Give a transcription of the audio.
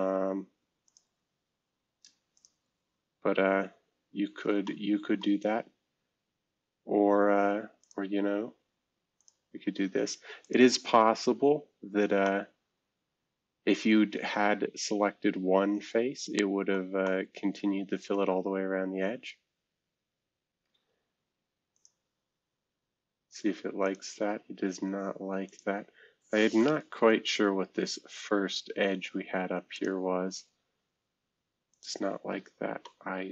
But you could do that, or you know, we could do this. It is possible that if you'd had selected one face, it would have continued the fillet all the way around the edge. See if it likes that. It does not like that. I am not quite sure what this first edge we had up here was. It's not like that either.